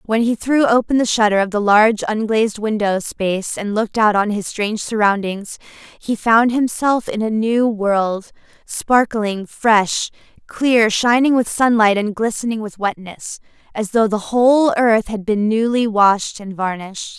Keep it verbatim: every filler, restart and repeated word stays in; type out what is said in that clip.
When he threw open the shutter of the large unglazed window space and looked out on his strange surroundings, he found himself in a new world, sparkling, fresh, clear, shining with sunlight and glistening with wetness, as though the whole earth had been newly washed and varnished.